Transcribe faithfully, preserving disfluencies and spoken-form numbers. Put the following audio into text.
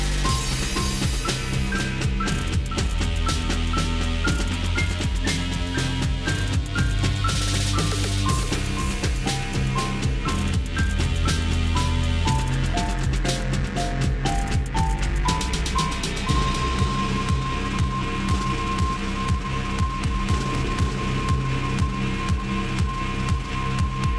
(no speech)